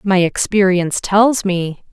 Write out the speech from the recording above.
My experience tells me